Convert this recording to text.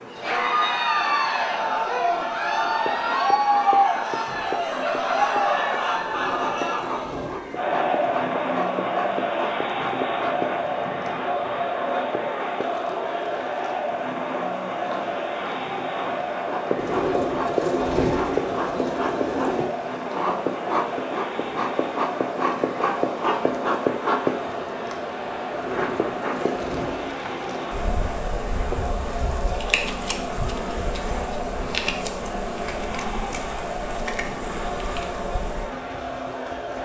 (no speech)